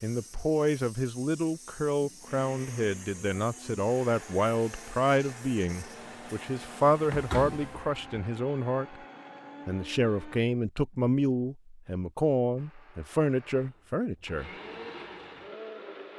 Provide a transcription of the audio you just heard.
In the poise of his little curl-crowned head did there not sit all that wild pride of being, which his father had hardly crushed in his own heart? And the sheriff came and took my mule, and my corn, and furniture.